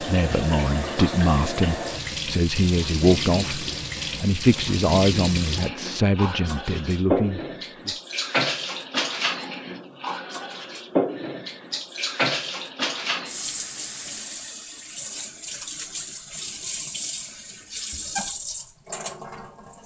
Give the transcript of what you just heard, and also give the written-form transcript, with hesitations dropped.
"Never mind, Dick Marston," says he as he walked off, and he fixed his eyes on me, that savage and deadly looking.